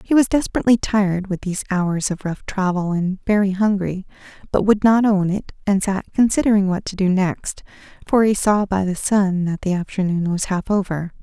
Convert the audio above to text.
He was desperately tired with these hours of rough travel and very hungry, but would not own it and sat considering what to do next, for he saw by the sun that the afternoon was half over.